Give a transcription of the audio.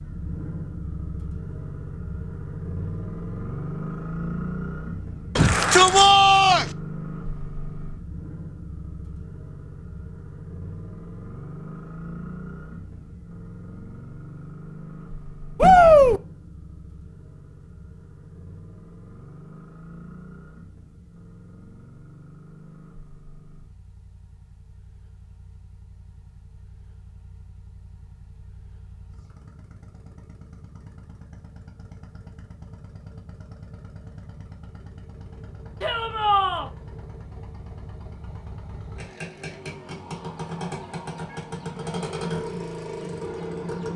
(no speech)